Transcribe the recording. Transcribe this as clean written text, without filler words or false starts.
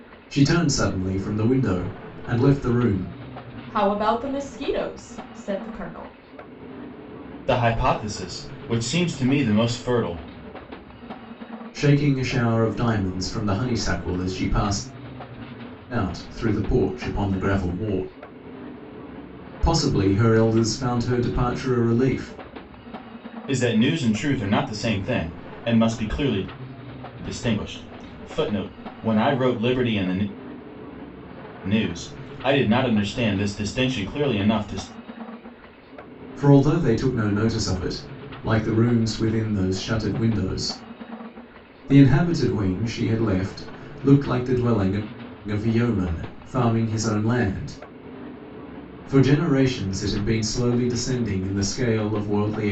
She turned suddenly from the window and left the room. "How about the mosquitoes?" said the Colonel. "The hypothesis, which seems to me the most fertile." Shaking a shower of diamonds from the honeysuckle as she passed out through the porch upon the gravel walk. Possibly her elders found her departure a relief. Is that news and truth are not the same thing, and must be clearly distinguished. Footnote: when I wrote liberty in the news, I did not understand this distinction clearly enough to... For although they took no notice of it, like the rooms within those shuttered windows, the inhabited wing she had left looked like the dwelling of a yeoman farming his own land. For generations it had been slowly descending in the scale of worldly